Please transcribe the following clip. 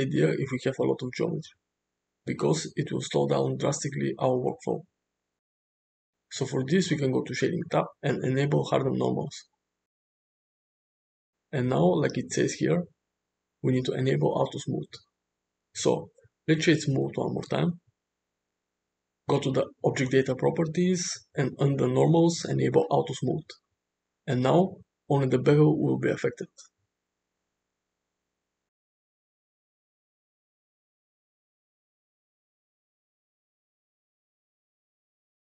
idea if we have a lot of geometry, because it will slow down drastically our workflow. So for this we can go to Shading tab and enable Harden Normals. And now, like it says here, we need to enable Auto Smooth. So let's shade smooth one more time. Go to the Object Data Properties and under Normals enable Auto Smooth. And now only the bevel will be affected.